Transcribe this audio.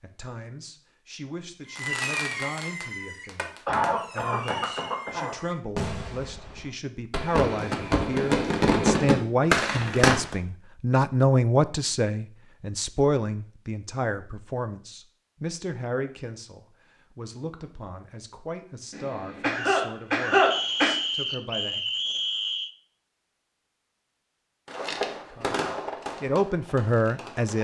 At times, she wished that she had never gone into the affair. At others, she trembled lest she should be paralyzed with fear and stand white and gasping, not knowing what to say, and spoiling the entire performance. Mr. Harry Kinsell was looked upon as quite a star for this sort of work. Took her by the hand. It opened for her as if